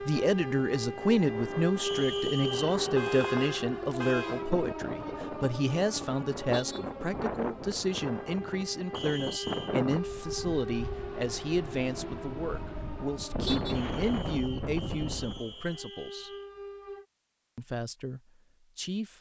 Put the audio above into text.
The editor is acquainted with no strict and exhaustive definition of lyrical poetry, but he has found the task of practical decision increase in clearness and in facility as he advanced with the work, whilst keeping in view a few simple principles. Faster. Chief